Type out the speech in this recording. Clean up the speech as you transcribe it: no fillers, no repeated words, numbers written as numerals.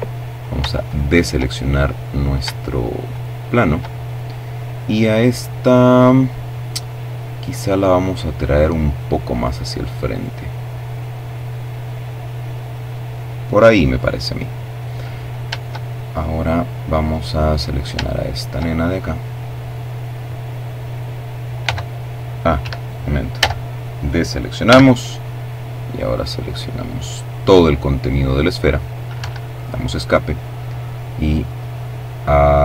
Vamos a deseleccionar nuestro plano. Y a esta quizá la vamos a traer un poco más hacia el frente. Por ahí me parece a mí. Ahora vamos a seleccionar a esta nena de acá. Un momento. Deseleccionamos. Y ahora seleccionamos todo el contenido de la esfera. Damos escape. Y